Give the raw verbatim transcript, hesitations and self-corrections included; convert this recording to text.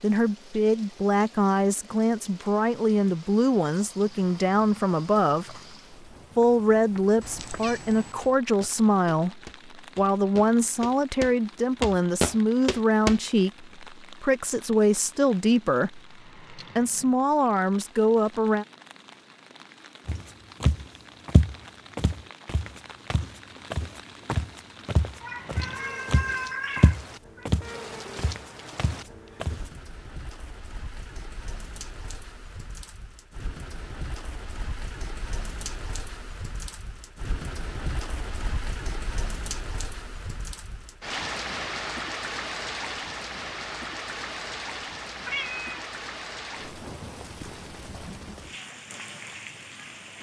Then her big black eyes glanced brightly into blue ones looking down from above. Full red lips part in a cordial smile, while the one solitary dimple in the smooth round cheek pricks its way still deeper, and small arms go up around.